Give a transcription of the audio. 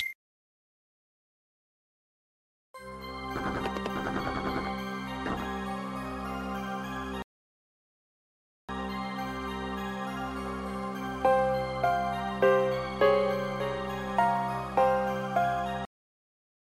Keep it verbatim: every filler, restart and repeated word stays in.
(no speech)